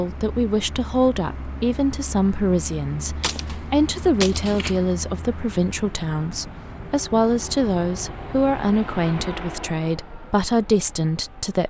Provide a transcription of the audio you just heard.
that we wish to hold up even to some Parisians, and to the retail dealers of the provincial towns, as well as to those who are unacquainted with trade, but are destined to that